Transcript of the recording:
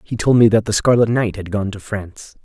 He told me that the Scarlet Knight had gone to France.